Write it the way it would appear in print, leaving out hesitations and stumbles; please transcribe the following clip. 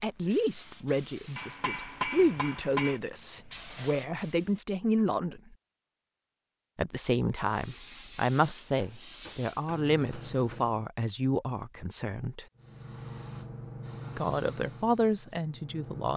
At least, Reggie insisted. Will you tell me this? Where have they been staying in London? At the same time, I must say, there are limits so far as you are concerned. God of their fathers, and to do the law